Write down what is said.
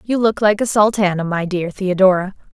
You look like a sultana, my dear Theodora.